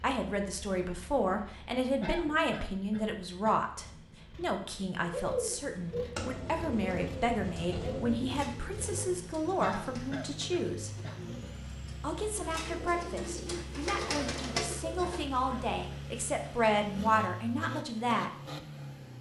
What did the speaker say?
I had read the story before, and it had been my opinion that it was rot. No king, I felt certain, would ever marry a beggar maid when he had princesses galore from whom to choose. I'll get some after breakfast. I'm not going to eat a single thing all day, except bread and water, and not much of that.